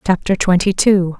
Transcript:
Chapter 22.